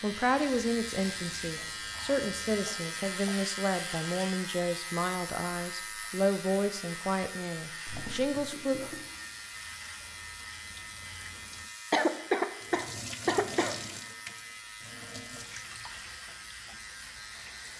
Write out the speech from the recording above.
When Prouty was in its infancy, certain citizens had been misled by Mormon Joe's mild eyes, low voice, and quiet manner. Shingles flew...